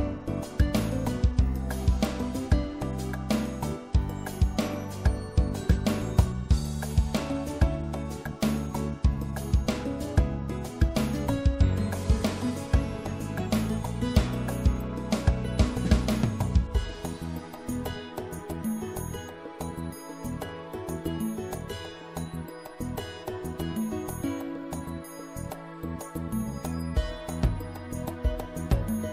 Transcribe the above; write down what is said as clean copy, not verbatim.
(no speech)